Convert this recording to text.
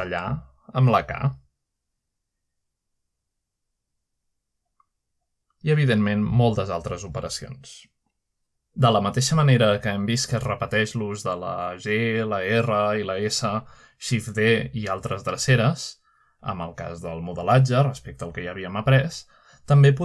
allà, amb la K. I, evidentment, moltes altres operacions. De la mateixa manera que hem vist que es repeteix l'ús de la G, la R i la S, Shift-D i altres dreceres, amb el cas del modelatge respecte al que ja havíem après, també